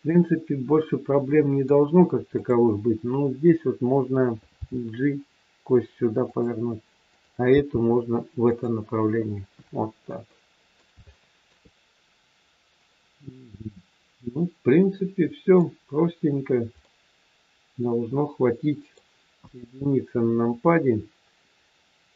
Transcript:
В принципе, больше проблем не должно как таковых быть. Но здесь вот можно G кость сюда повернуть. А эту можно в это направление. Вот так. Ну, в принципе, все простенько. Должно хватить единицы на нампаде.